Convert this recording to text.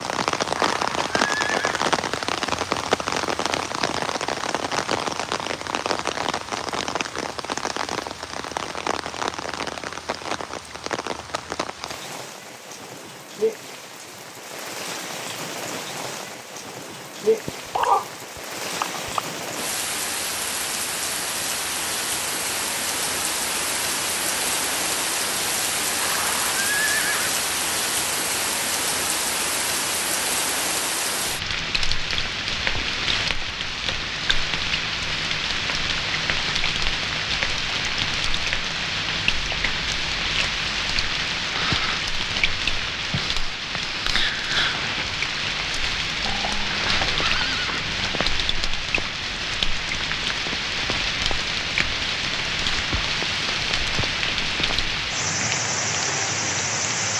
(no speech)